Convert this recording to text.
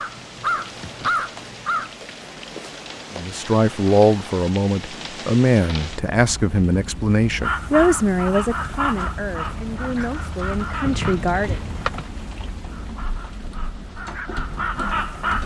The strife lulled for a moment a man to ask of him an explanation. Rosemary was a common herb and grew mostly in country gardens.